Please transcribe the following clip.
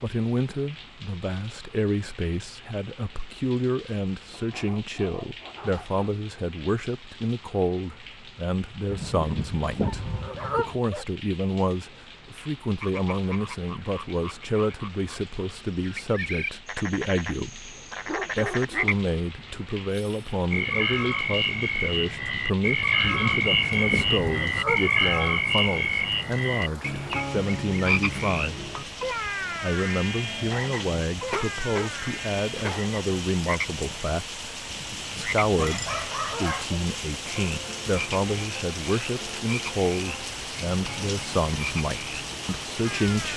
But in winter, the vast, airy space had a peculiar and searching chill. Their fathers had worshipped in the cold, and their sons might. The chorister even was frequently among the missing, but was charitably supposed to be subject to the ague. Efforts were made to prevail upon the elderly part of the parish to permit the introduction of stoves with long funnels, and large, 1795. I remember hearing a wag propose to add as another remarkable fact, scoured, 1818. Their fathers had worshipped in the cold, and their sons might. Searching